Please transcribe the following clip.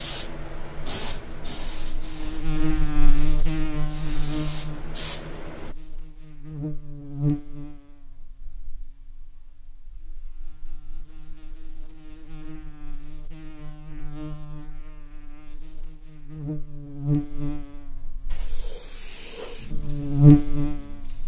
(no speech)